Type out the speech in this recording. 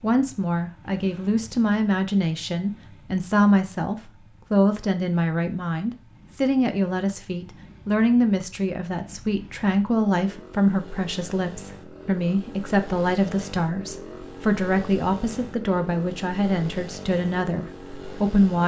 Once more I gave loose to my imagination, and saw myself, clothed and in my right mind, sitting at Yoletta's feet, learning the mystery of that sweet, tranquil life from her precious lips. For me, except the light of the stars, for directly opposite the door by which I had entered stood another, open wide